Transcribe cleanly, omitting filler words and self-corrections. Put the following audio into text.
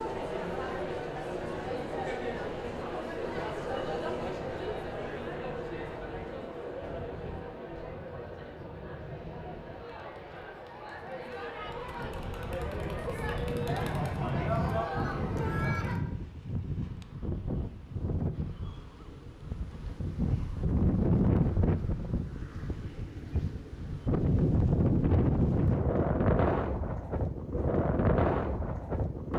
(no speech)